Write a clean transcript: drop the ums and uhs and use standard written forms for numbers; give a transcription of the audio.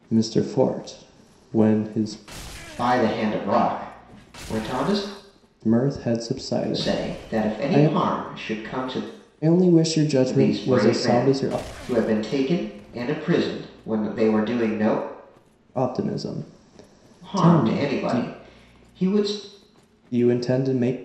Mr. Fort, when his... By the hand of Rock, where Thomas... mirth had subsided. Say that if any harm should come to... I only wish your judgment was as sound as your... who have been taken and imprisoned when they were doing no... optimism. Harm to anybody. He would... Do you intend to make